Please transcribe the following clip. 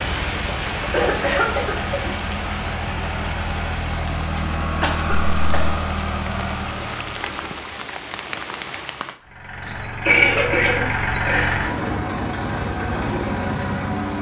(no speech)